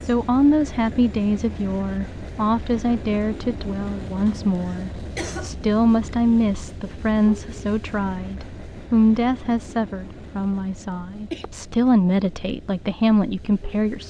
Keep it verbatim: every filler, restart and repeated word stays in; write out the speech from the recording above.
So on those happy days of yore, oft as I dare to dwell once more, still must I miss the friends so tried, whom death has severed from my side. Still and meditate, like the Hamlet you compare yourself